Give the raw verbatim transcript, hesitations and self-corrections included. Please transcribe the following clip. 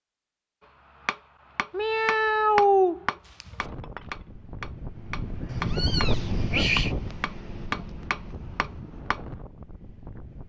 Meow.